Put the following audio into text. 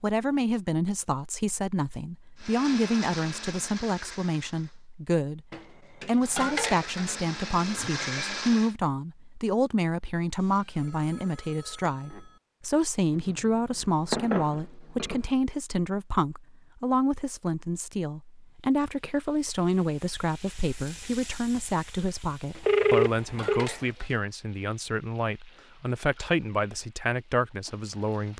Whatever may have been in his thoughts, he said nothing, beyond giving utterance to the simple exclamation, "Good," and with satisfaction stamped upon his features, he moved on, the old mare appearing to mock him by an imitative stride. So saying, he drew out a small skin wallet, which contained his tinder of punk, along with his flint and steel, and after carefully stowing away the scrap of paper, he returned the sack to his pocket. The color lent him a ghostly appearance in the uncertain light, an effect heightened by the satanic darkness of his lowering